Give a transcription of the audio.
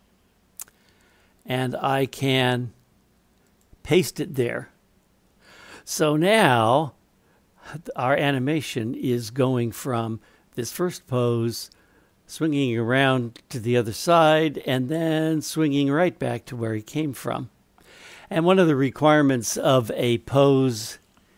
And I can paste it there. So now our animation is going from this first pose, swinging around to the other side, and then swinging right back to where he came from. And one of the requirements of a pose